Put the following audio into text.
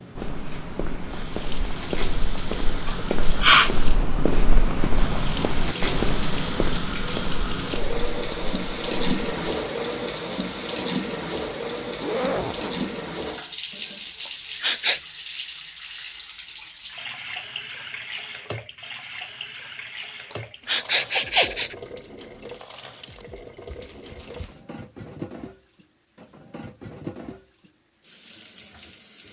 (no speech)